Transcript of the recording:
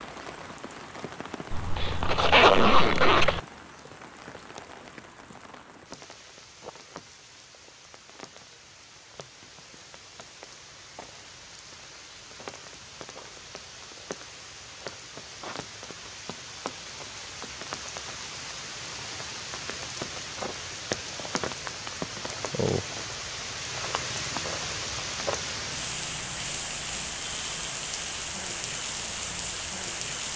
(no speech)